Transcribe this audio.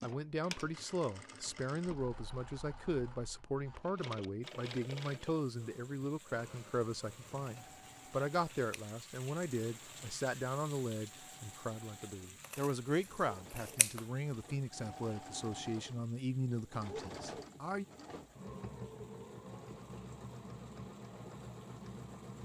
I went down pretty slow, sparing the rope as much as I could by supporting part of my weight by digging my toes into every little crack and crevice I could find. But I got there at last, and when I did, I sat down on the ledge and cried like a baby. There was a great crowd packed into the ring of the Phoenix Athletic Association on the evening of the contest.